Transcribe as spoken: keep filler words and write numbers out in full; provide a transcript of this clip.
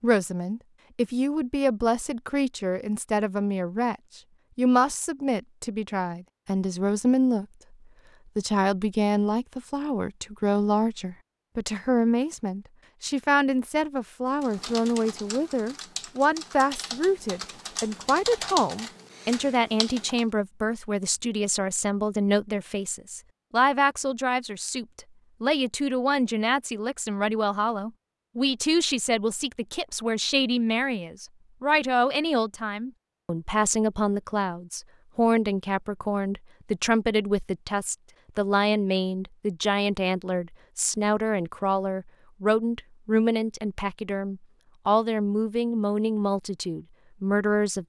Rosamond, if you would be a blessed creature instead of a mere wretch, you must submit to be tried." And as Rosamond looked, the child began, like the flower, to grow larger. But to her amazement, she found instead of a flower thrown away to wither, one fast-rooted and quite at home. Enter that antechamber of birth where the studious are assembled, and note their faces. Live axle drives are souped. Lay you two to one, Janatzi licks in Ruddywell Hollow. We too, she said, will seek the kips where Shady Mary is. Right-o, any old time. Passing upon the clouds, horned and capricorned, the trumpeted with the tusked, the lion-maned, the giant-antlered, snouter and crawler, rodent, ruminant, and pachyderm, all their moving, moaning multitude, murderers of